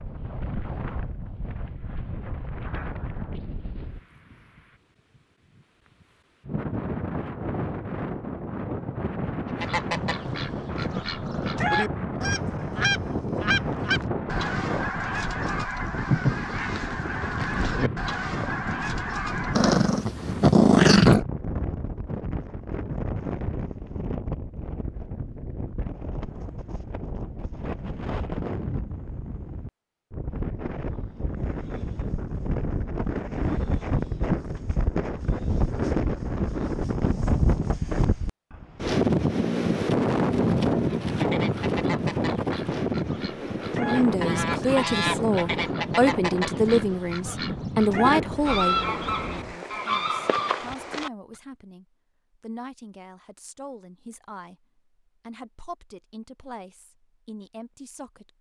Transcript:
Windows clear to the floor opened into the living rooms, and a wide hallway asked to know what was happening. The nightingale had stolen his eye and had popped it into place in the empty socket